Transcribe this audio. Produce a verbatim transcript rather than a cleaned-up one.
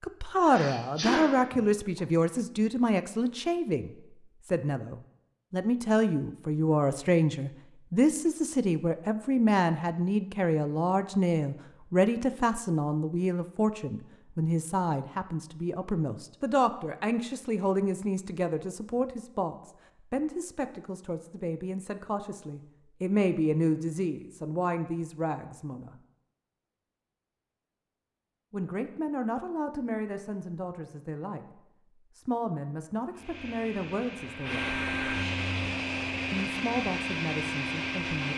Kapara, that oracular speech of yours is due to my excellent shaving, said Nello. Let me tell you, for you are a stranger, this is the city where every man had need carry a large nail ready to fasten on the wheel of fortune when his side happens to be uppermost. The doctor, anxiously holding his knees together to support his box, bent his spectacles towards the baby and said cautiously, "It may be a new disease. Unwind these rags, Mona." When great men are not allowed to marry their sons and daughters as they like, small men must not expect to marry their words as they like. In the small box of medicines and clothing